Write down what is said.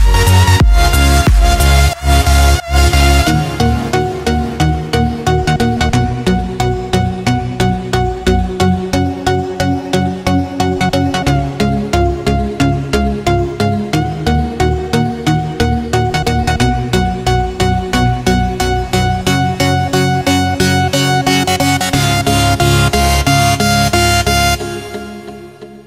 (no speech)